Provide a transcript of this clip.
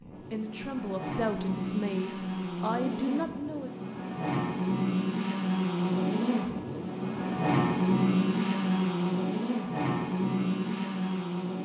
in a tremble of doubt and dismay. I do not know as...